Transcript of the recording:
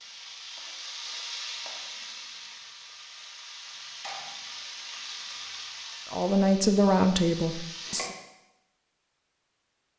All the Knights of the Round Table.